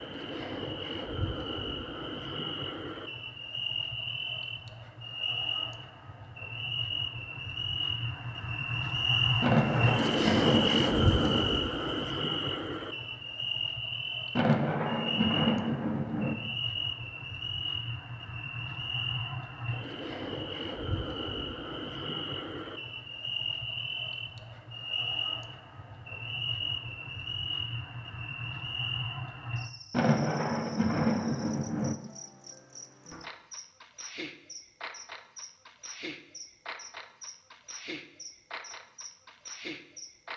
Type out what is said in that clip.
(no speech)